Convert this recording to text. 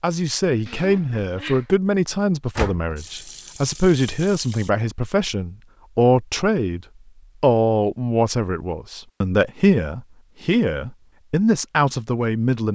As you say, he came here for a good many times before the marriage. I suppose you'd hear something about his profession, or trade, or whatever it was. And that here, in this out-of-the-way middle